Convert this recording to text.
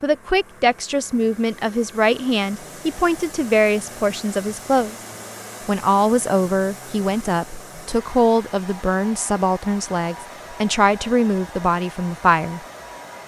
With a quick, dexterous movement of his right hand, he pointed to various portions of his clothes. When all was over, he went up, took hold of the burned subaltern's legs, and tried to remove the body from the fire.